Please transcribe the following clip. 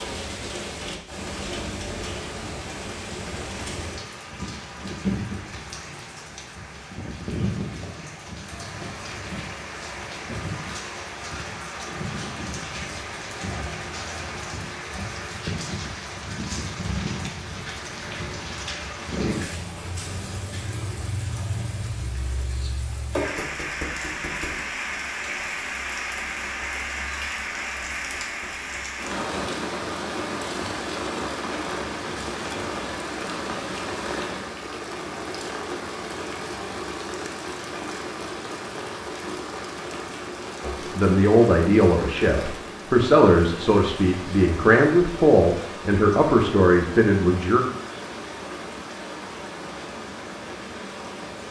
Than the old ideal of a ship. Her cellars, so to speak, being crammed with coal, and her upper story fitted with